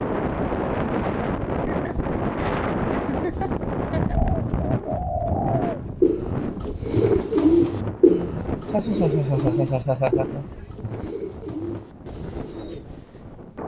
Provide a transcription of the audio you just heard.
(no speech)